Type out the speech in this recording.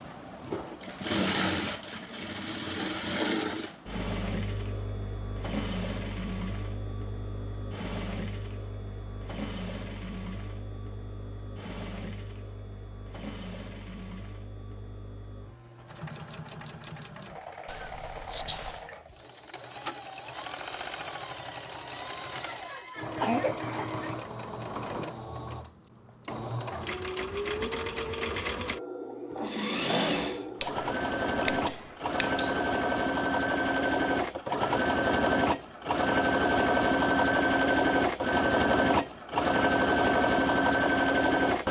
(no speech)